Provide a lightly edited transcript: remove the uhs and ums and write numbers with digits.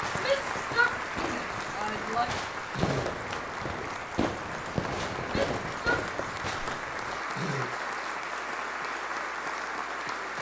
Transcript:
Mr. I'd like... Mr.